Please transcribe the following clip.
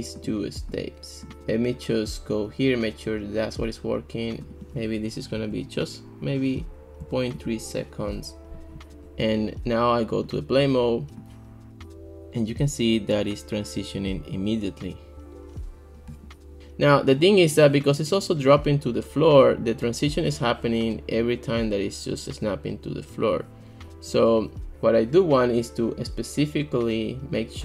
these two steps. Let me just go here, make sure that's what is working. Maybe this is gonna be just maybe 0.3 seconds. And now I go to the play mode, and you can see that it's transitioning immediately. Now the thing is that because it's also dropping to the floor, the transition is happening every time that it's just snapping to the floor. So what I do want is to specifically make